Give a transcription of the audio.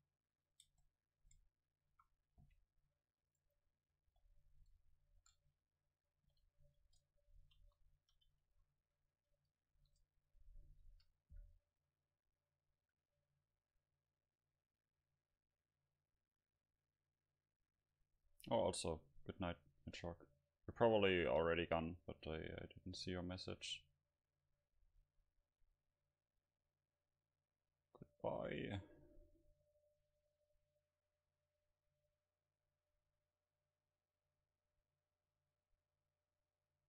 Oh, also, good night, Mitchrock. You're probably already gone, but I didn't see your message. Goodbye.